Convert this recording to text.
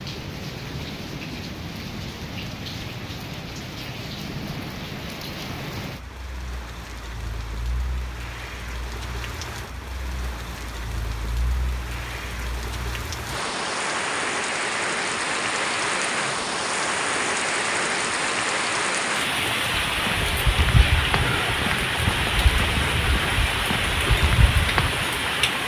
(no speech)